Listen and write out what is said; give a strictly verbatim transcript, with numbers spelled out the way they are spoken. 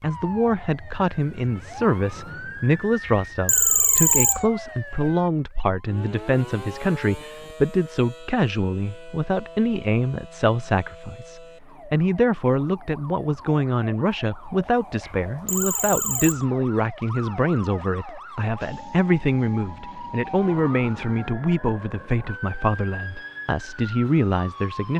As the war had caught him in the service, Nicholas Rostov took a close and prolonged part in the defense of his country, but did so casually, without any aim at self-sacrifice. And he therefore looked at what was going on in Russia without despair and without dismally racking his brains over it. I have had everything removed, and it only remains for me to weep over the fate of my fatherland. Thus did he realize their significance.